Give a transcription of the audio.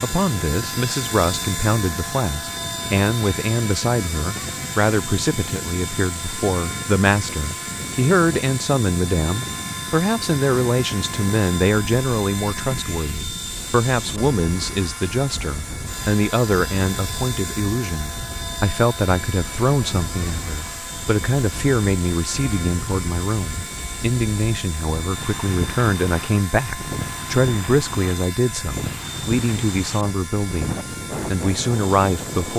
Upon this Mrs. Rusk compounded the flask, and with Anne beside her, rather precipitately appeared before the master. He heard and summoned Madame. Perhaps in their relations to men they are generally more trustworthy. Perhaps woman's is the juster, and the other an appointed illusion. I felt that I could have thrown something at her, but a kind of fear made me recede again toward my room. Indignation, however, quickly returned, and I came back, treading briskly as I did so, leading to the sombre building, and we soon arrived before